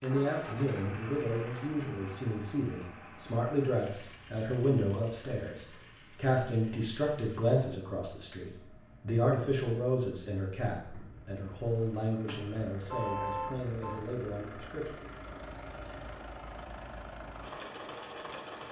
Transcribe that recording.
In the afternoon, the widow was usually seen seated, smartly dressed, at her window upstairs, casting destructive glances across the street, the artificial roses in her cap and her whole languishing manner saying as plainly as a label on a prescription,